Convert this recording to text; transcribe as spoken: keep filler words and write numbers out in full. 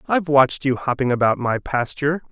I've watched you hopping about my pasture.